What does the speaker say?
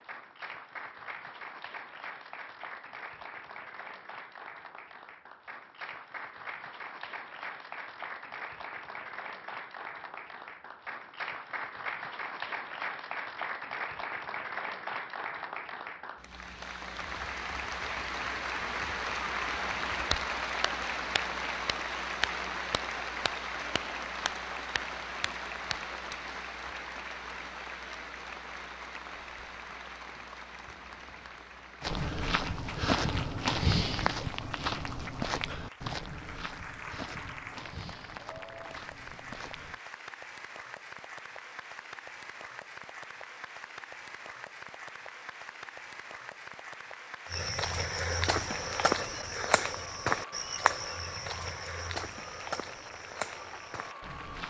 (no speech)